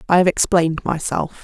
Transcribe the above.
I have explained myself.